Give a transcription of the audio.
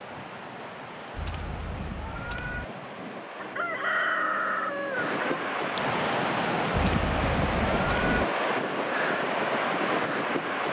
(no speech)